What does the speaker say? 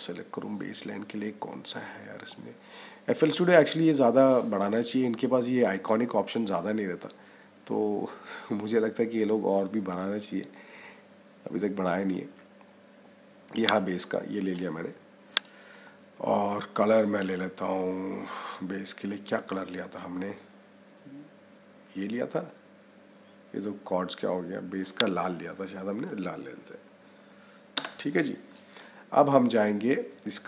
Select करूँ base line के लिए, कौन सा है यार इसमें। FL Studio एक्चुअली ये ज़्यादा बढ़ाना चाहिए, इनके पास ये आइकॉनिक ऑप्शन ज़्यादा नहीं रहता, तो मुझे लगता है कि ये लोग और भी बढ़ाना चाहिए, अभी तक बढ़ाया नहीं है। ये हाँ बेस का ये ले लिया मैंने, और कलर मैं ले लेता हूँ बेस के लिए। क्या कलर लिया था हमने, ये लिया था, ये तो कॉर्ड्स क्या हो गया, बेस का लाल लिया था शायद हमने, लाल ले लेते हैं। ठीक है जी, अब हम जाएंगे इसका